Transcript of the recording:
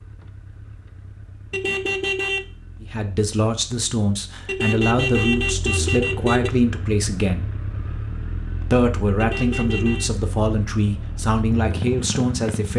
He had dislodged the stones and allowed the roots to slip quietly into place again. Dirt were rattling from the roots of the fallen tree, sounding like hailstones as they fell